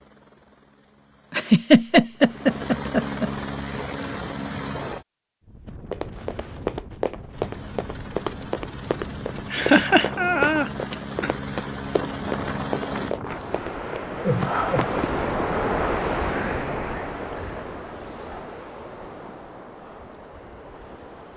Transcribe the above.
(no speech)